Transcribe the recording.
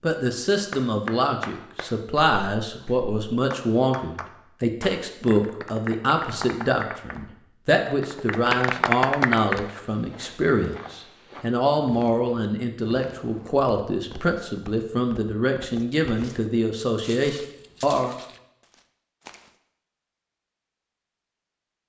But the system of logic supplies what was much wanted, a textbook of the opposite doctrine, that which derives all knowledge from experience, and all moral and intellectual qualities principally from the direction given to the association, or